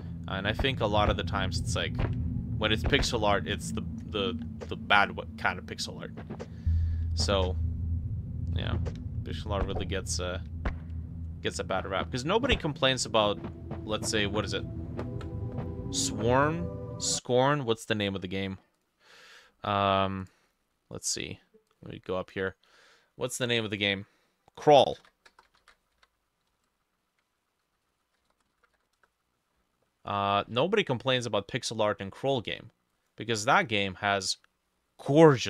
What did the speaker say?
And I think a lot of the times it's like, when it's pixel art, it's the bad kind of pixel art. So, yeah, pixel art really gets a bad rap. Because nobody complains about, let's say, what is it? Scorn? What's the name of the game? Let's see. Let me go up here. What's the name of the game? Crawl. Nobody complains about pixel art in Crawl game, because that game has gorgeous